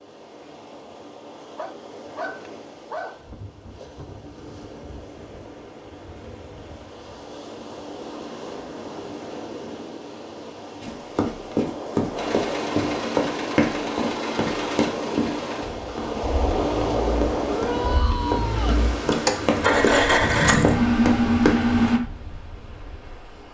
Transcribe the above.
(no speech)